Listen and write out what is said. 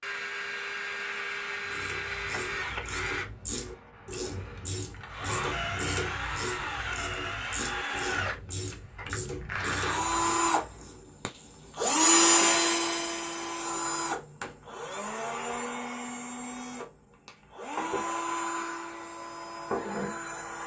(no speech)